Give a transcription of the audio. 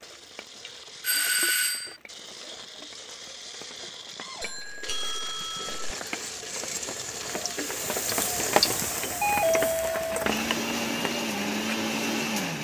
(no speech)